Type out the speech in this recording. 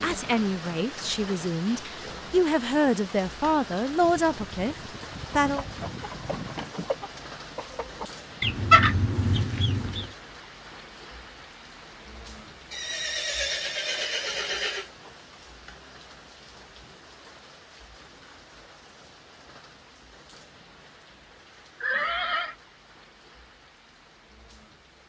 At any rate, she resumed, you have heard of their father, Lord Uppercliff? That'll...